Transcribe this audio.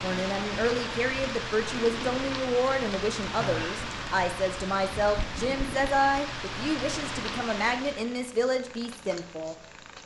Learning at an early period that virtue was its only reward in the wishing others, I says to myself, Jim, says I, if you wishes to become a magnate in this village, be sinful.